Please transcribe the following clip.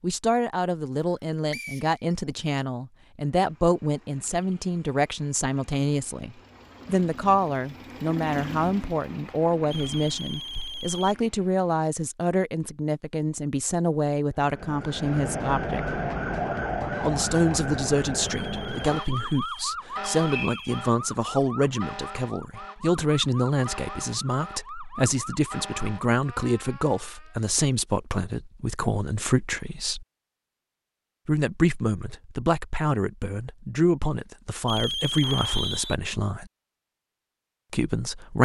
We started out of the little inlet and got into the channel, and that boat went in 17 directions simultaneously. Then the caller, no matter how important or what his mission, is likely to realize his utter insignificance and be sent away without accomplishing his object. On the stones of the deserted street, the galloping hoofs sounded like the advance of a whole regiment of cavalry. The alteration in the landscape is as marked as is the difference between ground cleared for golf and the same spot planted with corn and fruit trees. During that brief moment, the black powder it burned drew upon it the fire of every rifle in the Spanish line. Cubans